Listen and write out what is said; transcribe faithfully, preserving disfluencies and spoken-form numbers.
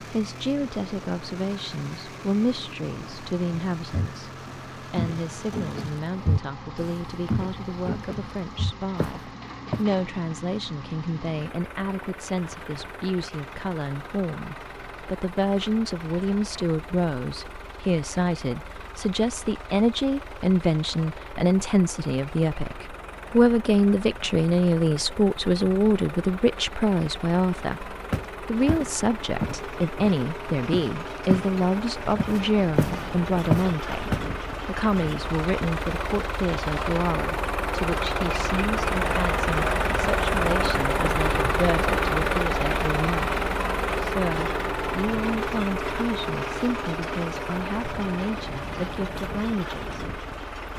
His geodetic observations were mysteries to the inhabitants, and his signals on the mountaintop were believed to be part of the work of a French spy. No translation can convey an adequate sense of this beauty of colour and form, but the versions of William Stuart Rose, here cited, suggest the energy, invention, and intensity of the epic. Whoever gained the victory in any of these sports was awarded with a rich prize by Arthur. The real subject, if any there be, is the loves of Ruggiero and Bradamante. The comedies were written for the court theatre of Ferrara, to which he sings and adds in such relation as they converted to a theatre or not. Sir, you are inclined to punish me simply because I have by nature the gift of languages.